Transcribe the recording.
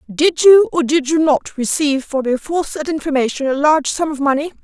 Did you or did you not receive for their false information a large sum of money?